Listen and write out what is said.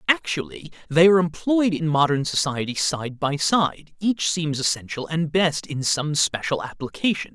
Actually, they are employed in modern society side by side. Each seems essential and best in some special application.